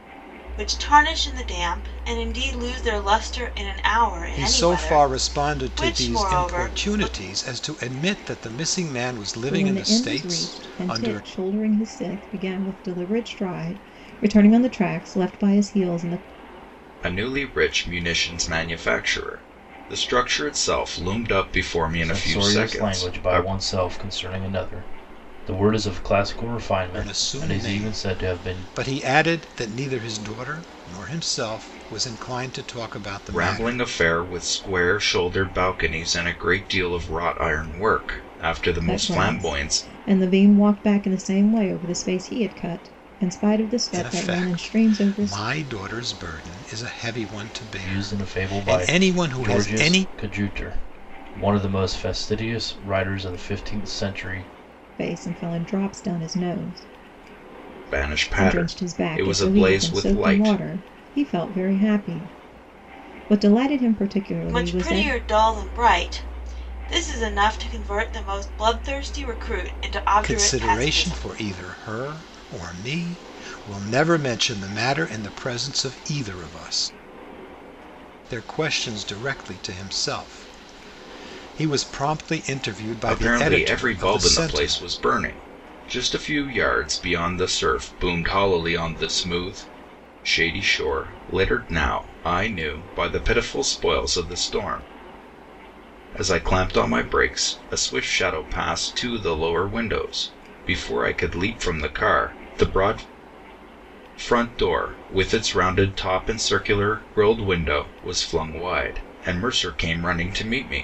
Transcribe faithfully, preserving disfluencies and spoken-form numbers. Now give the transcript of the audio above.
which tarnish in the damp, and indeed lose their luster in an hour in any weather. He so far responded to these importunities as to admit that the missing man was living in the States under... Tit, shouldering his stick, began with deliberate stride, returning on the tracks left by his heels in the... A newly rich munitions manufacturer. The structure itself loomed up before me in a few seconds. Language by oneself concerning another. The word is of classical refinement, and is even said to have been... But he added that neither his daughter nor himself was inclined to talk about the rambling matter. Affair with square-shouldered balconies and a great deal of wrought iron work, after the most flamboyant... And Levin walked back in the same way over the space he had cut, in spite of the sweat that ran in streams over his... My daughter's burden is a heavy one to bear. Used in a fable by and anyone who Georgius has any... Coadjutor, one of the most fastidious writers of the fifteenth century... face and fell in drops down his nose. Banished pattern. His back it was ablaze with light. Water. He felt very happy. What delighted him particularly Much was prettier that... dull than bright. This is enough to convert the most bloodthirsty recruit into obdurate consideration pacifism. For either her or me will never mention the matter in the presence of either of us. Their questions directly to himself. He was promptly interviewed by Apparently the editor every bulb in the place was burning. Just a few yards beyond the surf boomed hollowly on the smooth, shady shore, littered now, I knew, by the pitiful spoils of the storm. As I clamped on my brakes, a swift shadow passed to the lower windows. Before I could leap from the car, the broad front door, with its rounded top and circular grilled window, was flung wide, and Mercer came running to meet me.